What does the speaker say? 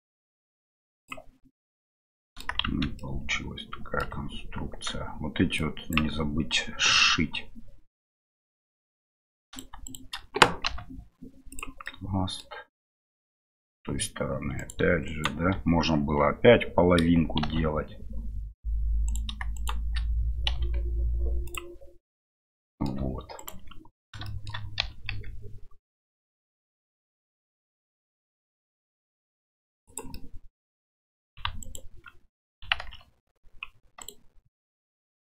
Получилась такая конструкция. Вот эти вот не забыть сшить. Ласт. С той стороны опять же, да, можно было опять половинку делать. Вот.